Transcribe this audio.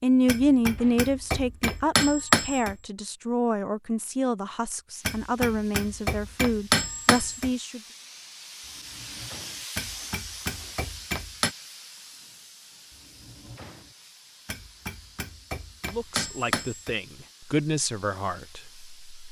In New Guinea, the natives take the utmost care to destroy or conceal the husks and other remains of their food, lest these should looks like the thing, goodness of her heart.